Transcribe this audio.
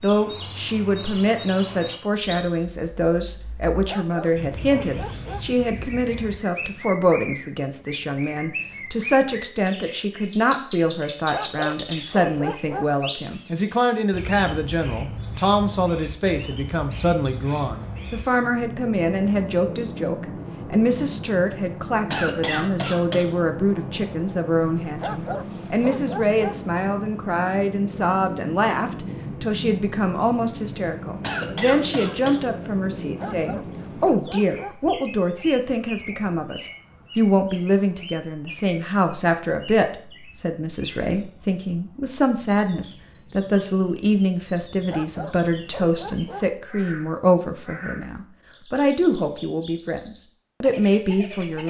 Though she would permit no such foreshadowings as those at which her mother had hinted, she had committed herself to forebodings against this young man to such extent that she could not wheel her thoughts round and suddenly think well of him. As he climbed into the cab of the General, Tom saw that his face had become suddenly drawn. The farmer had come in and had joked his joke, and Mrs. Sturt had clapped over them as though they were a brood of chickens of her own hatching. And Mrs. Ray had smiled and cried and sobbed and laughed till she had become almost hysterical. Then she had jumped up from her seat, saying, "Oh dear, what will Dorothea think has become of us?" "You won't be living together in the same house after a bit," said Mrs. Ray, thinking with some sadness that those little evening festivities of buttered toast and thick cream were over for her now. "But I do hope you will be friends. But it may be for your